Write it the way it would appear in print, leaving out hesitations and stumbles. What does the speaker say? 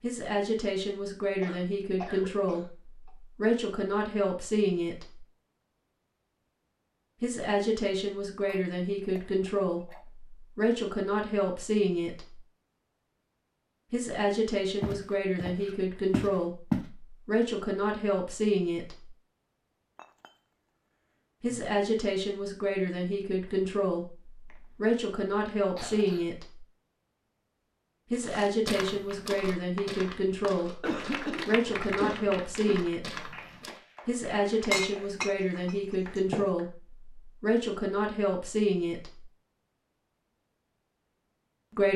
His agitation was greater than he could control. Rachel could not help seeing it. His agitation was greater than he could control. Rachel could not help seeing it. His agitation was greater than he could control. Rachel could not help seeing it. His agitation was greater than he could control. Rachel could not help seeing it. His agitation was greater than he could control. Rachel could not help seeing it. His agitation was greater than he could control. Rachel could not help seeing it.